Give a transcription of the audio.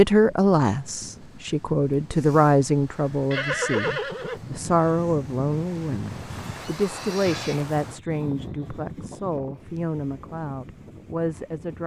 "Bitter alas," she quoted, "to the rising trouble of the sea, the sorrow of lonely women." The distillation of that strange duplex soul, Fiona Macleod, was as a